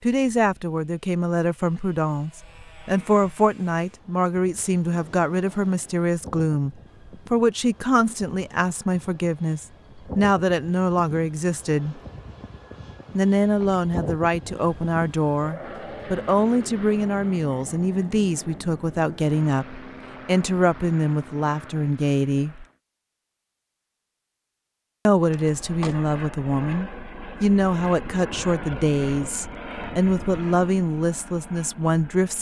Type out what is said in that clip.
2 days afterward, there came a letter from Prudence, and for a fortnight Marguerite seemed to have got rid of her mysterious gloom, for which she constantly asked my forgiveness, now that it no longer existed. Nanan alone had the right to open our door, but only to bring in our mules, and even these we took without getting up, interrupting them with laughter and gaiety. You know what it is to be in love with a woman. You know how it cuts short the days, and with what loving listlessness one drifts